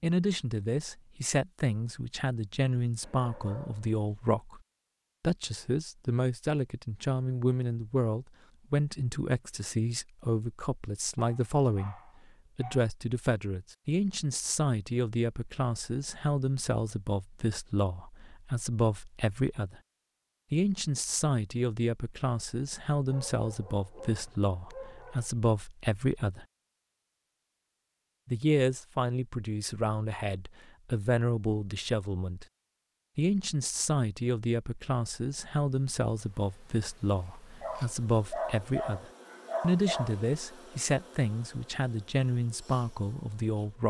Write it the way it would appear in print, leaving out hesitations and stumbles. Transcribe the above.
In addition to this, he set things which had the genuine sparkle of the old rock. Duchesses, the most delicate and charming women in the world, went into ecstasies over couplets like the following, addressed to the federates. The ancient society of the upper classes held themselves above this law, as above every other. The ancient society of the upper classes held themselves above this law, as above every other. The years finally produce around a head a venerable dishevelment. The ancient society of the upper classes held themselves above this law, as above every other. In addition to this, he set things which had the genuine sparkle of the old rock.